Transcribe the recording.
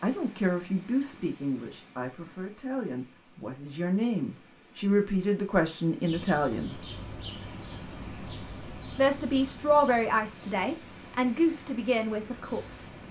"I don't care if you do speak English. I prefer Italian. What is your name?" She repeated the question in Italian. "There's to be strawberry ice today, and goose to begin with, of course.